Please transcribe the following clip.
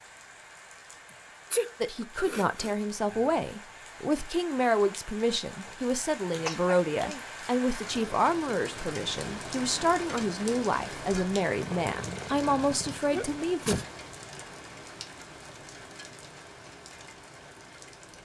that he could not tear himself away. With King Merowig's permission, he was settling in Barodia, and with the Chief Armorer's permission, he was starting on his new life as a married man. I'm almost afraid to leave them.